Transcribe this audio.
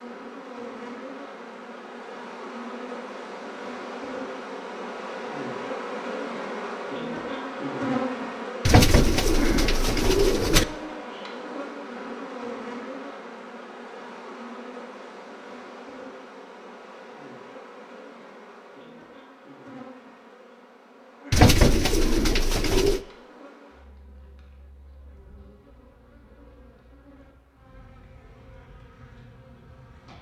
(no speech)